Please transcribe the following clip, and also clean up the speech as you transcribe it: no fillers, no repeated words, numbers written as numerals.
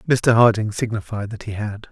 Mr. Harding signified that he had.